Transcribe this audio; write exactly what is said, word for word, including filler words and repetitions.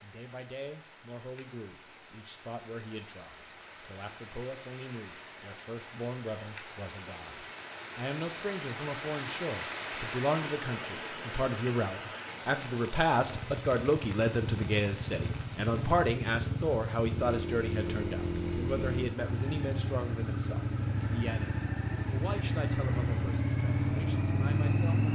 Day by day, more holy grew each spot where he had trod, till after poets only knew their firstborn brother was a god. I am no stranger from a foreign shore, but belong to the country and part of your realm. After the repast, Utgard Loki led them to the gate of the city, and on parting asked Thor how he thought his journey had turned out, and whether he had met with any men stronger than himself. He added, well, why should I tell him other person's transformations when I myself